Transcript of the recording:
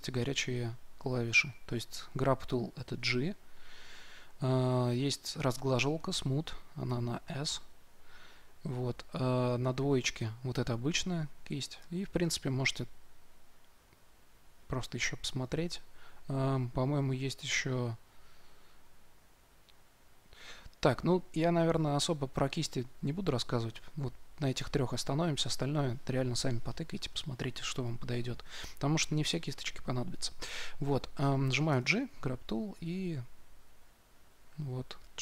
горячие клавиши. То есть Grab Tool это G. Есть разглаживалка Smooth, она на S. Вот. На двоечке вот это обычная кисть. И в принципе можете просто еще посмотреть. По-моему, есть еще... Так, ну я, наверное, особо про кисти не буду рассказывать. Вот на этих трех остановимся. Остальное реально сами потыкайте, посмотрите, что вам подойдет. Потому что не все кисточки понадобятся. Вот, нажимаю G, Grab Tool и вот